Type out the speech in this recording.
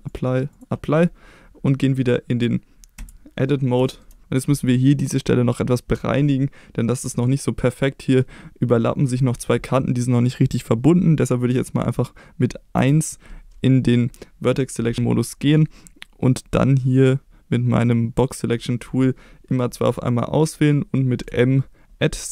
Apply und gehen wieder in den Edit Mode. Und jetzt müssen wir hier diese Stelle noch etwas bereinigen, denn das ist noch nicht so perfekt. Hier überlappen sich noch zwei Kanten, die sind noch nicht richtig verbunden. Deshalb würde ich jetzt mal einfach mit 1 in den Vertex Selection Modus gehen und dann hier mit meinem Box Selection Tool immer 2 auf einmal auswählen und mit M Add